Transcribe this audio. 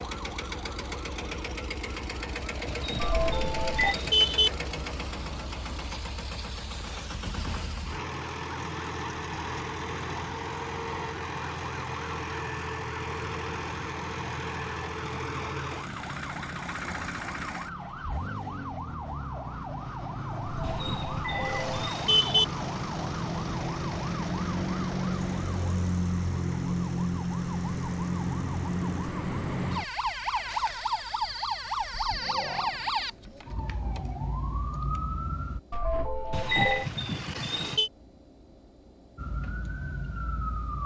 (no speech)